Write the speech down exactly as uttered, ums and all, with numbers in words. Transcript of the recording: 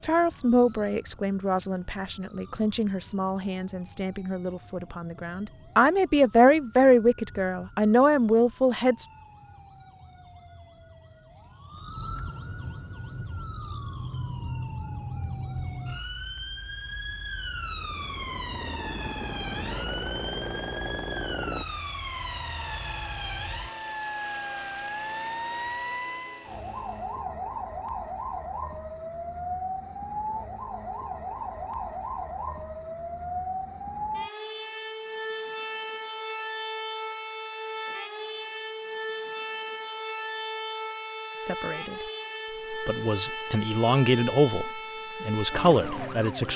"Charles Mowbray!" exclaimed Rosalind passionately, clenching her small hands and stamping her little foot upon the ground. "I may be a very, very wicked girl. I know I am wilful, headstrong. Separated, but was an elongated oval, and was colored at its